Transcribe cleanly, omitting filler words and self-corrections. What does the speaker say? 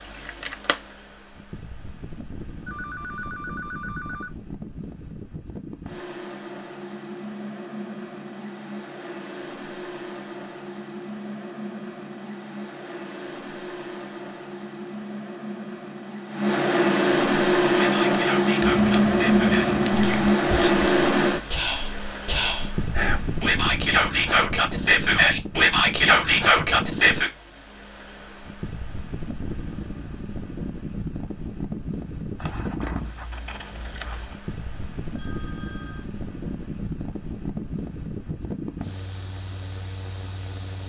(no speech)